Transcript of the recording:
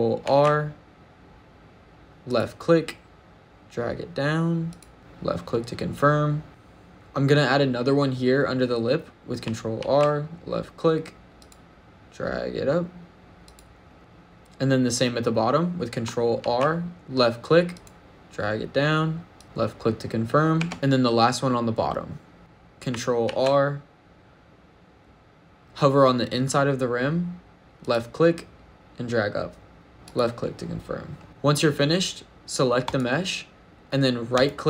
R, left click, drag it down, left click to confirm. I'm gonna add another one here under the lip with Control R, left click, drag it up. And then the same at the bottom with Control R, left click, drag it down, left click to confirm. And then the last one on the bottom, Control R, hover on the inside of the rim, left click, and drag up, left click to confirm. Once you're finished, select the mesh, and then right click